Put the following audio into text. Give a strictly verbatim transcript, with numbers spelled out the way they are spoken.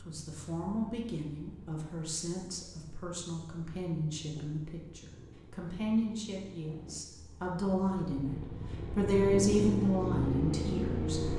'Twas the formal beginning of her sense of personal companionship in the picture. Companionship, yes, of delight in it, for there is even delight in tears.